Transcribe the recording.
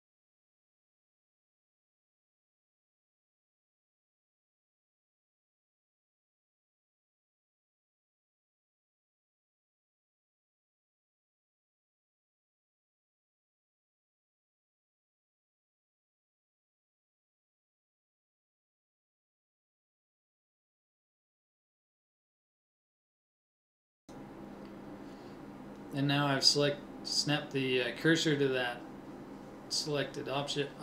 And now I've snapped the cursor to that selected object